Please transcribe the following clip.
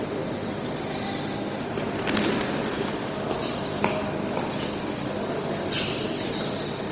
(no speech)